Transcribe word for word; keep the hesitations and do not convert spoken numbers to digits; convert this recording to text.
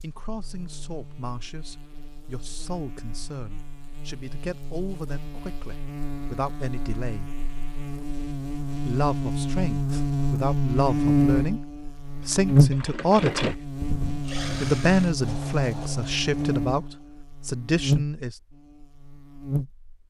In crossing salt marshes, your sole concern should be to get over them quickly, without any delay. Love of strength without love of learning sinks into oddity. If the banners and flags are shifted about, sedition is